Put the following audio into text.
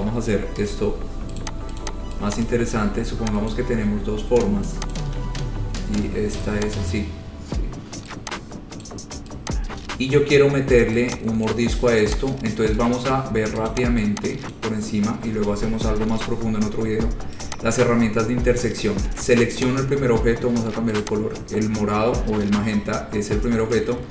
Vamos a hacer esto más interesante. Supongamos que tenemos dos formas y esta es así, y yo quiero meterle un mordisco a esto. Entonces vamos a ver rápidamente por encima y luego hacemos algo más profundo en otro video, las herramientas de intersección. Selecciono el primer objeto, vamos a cambiar el color, el morado o el magenta es el primer objeto,